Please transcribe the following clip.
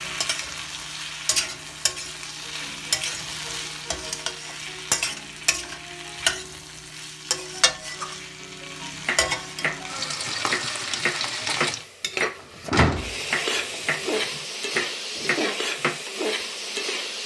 (no speech)